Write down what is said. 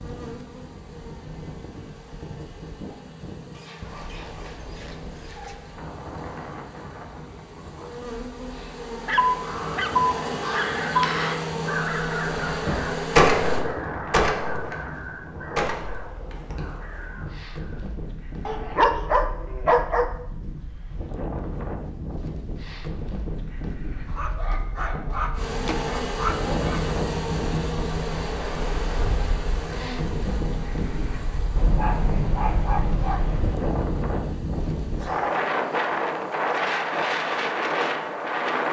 (no speech)